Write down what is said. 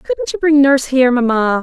Couldn't you bring Nurse here, Mama?